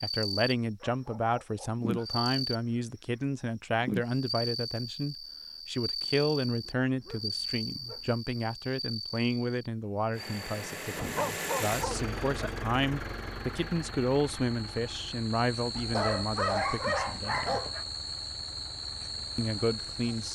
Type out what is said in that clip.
after letting it jump about for some little time to amuse the kittens and attract their undivided attention, she would kill and return it to the stream, jumping after it and playing with it in the water to entice the kittens. Thus, in the course of time, the kittens could all swim and fish and rivaled even their mother in quickness and daring. A good, clean